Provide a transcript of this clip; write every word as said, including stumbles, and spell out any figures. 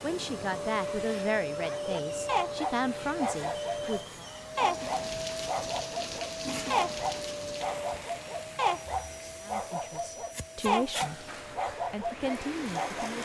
When she got back with a very red face, she found Phronsie with... interest, tuition, and he continued to